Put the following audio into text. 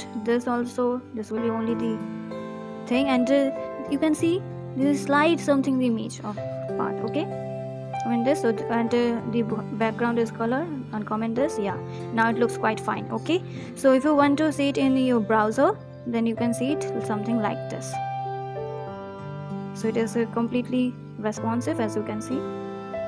this also. This will be only the thing, and you can see this is slide something the image of part. Okay, comment this. So and the background is color, and comment this. Yeah, now it looks quite fine. Okay, so if you want to see it in your browser, then you can see it something like this. So it is completely responsive, as you can see.